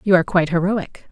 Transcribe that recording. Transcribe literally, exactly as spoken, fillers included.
You are quite heroic.